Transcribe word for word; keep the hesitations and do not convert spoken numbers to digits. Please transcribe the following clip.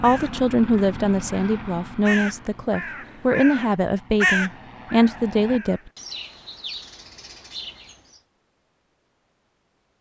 All the children who lived on the sandy bluff known as the Cliff were in the habit of bathing, and the daily dip